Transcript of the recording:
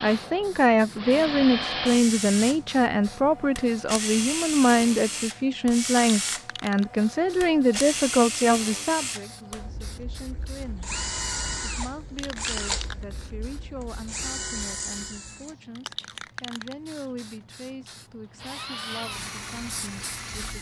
I think I have therein explained the nature and properties of the human mind at sufficient length, and considering the difficulty of the subject with sufficient clearness, it must be observed that spiritual unhappiness and misfortunes can generally be traced to excessive love for something which is